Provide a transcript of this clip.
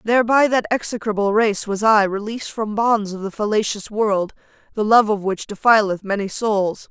Thereby that execrable race was I, released from bonds of the fallacious world, the love of which defileth many souls.